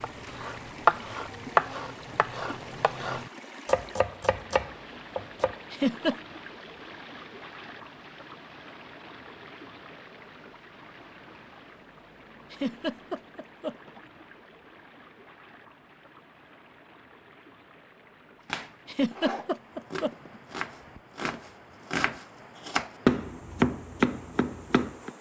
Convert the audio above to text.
(no speech)